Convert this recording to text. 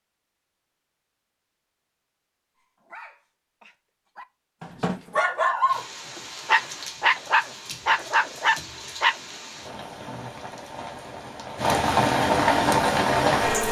(no speech)